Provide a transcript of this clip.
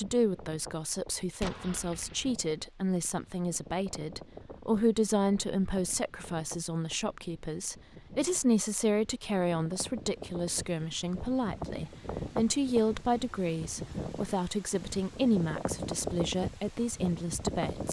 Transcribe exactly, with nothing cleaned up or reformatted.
to do with those gossips who think themselves cheated unless something is abated, or who design to impose sacrifices on the shopkeepers, it is necessary to carry on this ridiculous skirmishing politely, and to yield by degrees, without exhibiting any marks of displeasure at these endless debates.